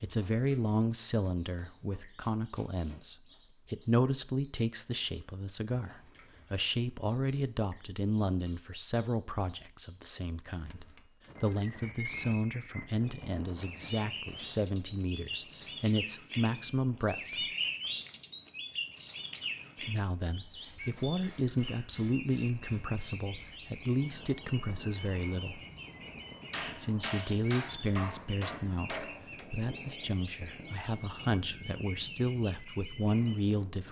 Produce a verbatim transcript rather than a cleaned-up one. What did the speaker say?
It's a very long cylinder with conical ends. It noticeably takes the shape of a cigar, a shape already adopted in London for several projects of the same kind. The length of this cylinder from end to end is exactly seventy meters, and its maximum breadth. Now then, if water isn't absolutely incompressible, at least it compresses very little. Since your daily experience bears them out, but at this juncture, I have a hunch that we're still left with one real difficulty.